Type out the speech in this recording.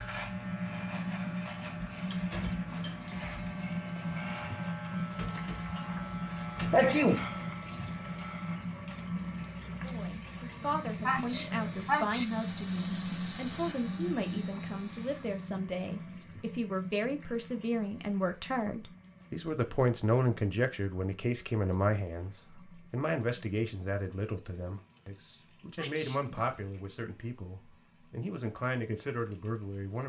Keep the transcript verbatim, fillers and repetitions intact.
That's you! Boy, his father had pointed out this fine house to him, and told him he might even come to live there some day, if he were very persevering and worked hard. These were the points known and conjectured when the case came into my hands, and my investigations added little to them, which had made him unpopular with certain people, and he was inclined to consider the burglary one